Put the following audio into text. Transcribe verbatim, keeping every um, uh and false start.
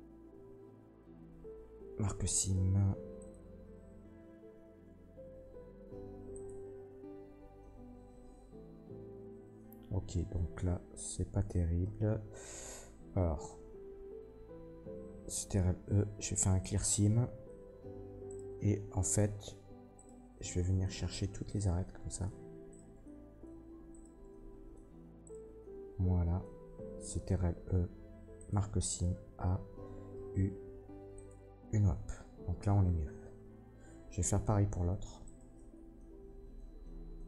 Marque Sim. Ok, donc là, c'est pas terrible. Alors, Ctrl E, j'ai fait un Clear Sim. Et en fait, je vais venir chercher toutes les arêtes comme ça. Voilà. Ctrl E, marque Sim, A, U, une hop. Donc là, on est mieux. Je vais faire pareil pour l'autre.